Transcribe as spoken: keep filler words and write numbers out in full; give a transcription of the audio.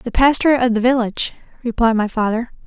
"The pastor of the village," replied my father.